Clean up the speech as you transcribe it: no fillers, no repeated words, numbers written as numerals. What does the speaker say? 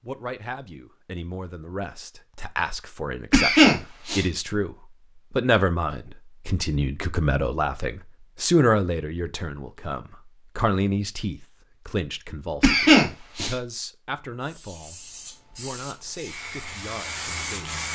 What right have you, any more than the rest, to ask for an exception? It is true. But never mind, continued Cucumetto, laughing. Sooner or later your turn will come. Carlini's teeth clenched convulsively, because after nightfall, you are not safe 50 yards from the base.